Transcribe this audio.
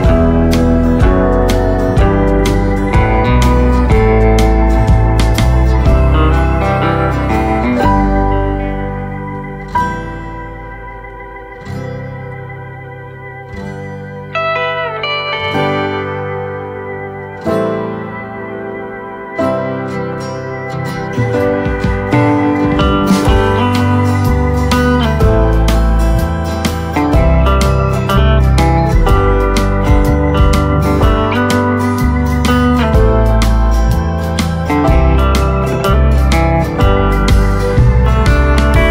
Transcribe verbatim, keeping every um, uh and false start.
(no speech)